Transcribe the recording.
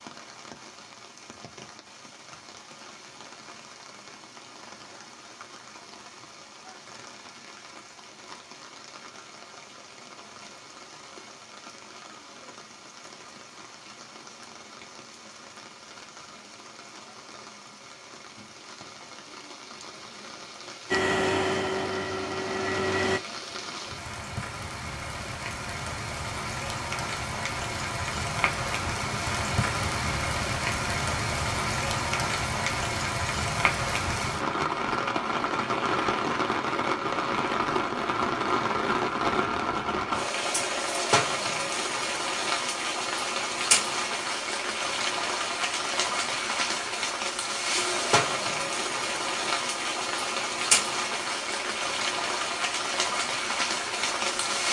(no speech)